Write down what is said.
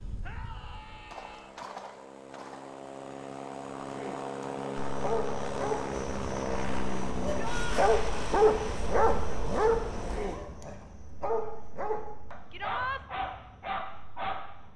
(no speech)